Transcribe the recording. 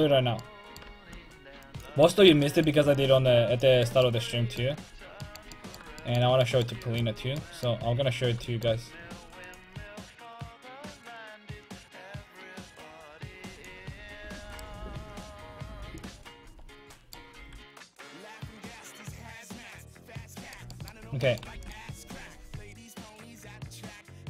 right now. Most of you missed it because I did on at the start of the stream too. And I want to show it to Polina too, so I'm gonna show it to you guys. Okay.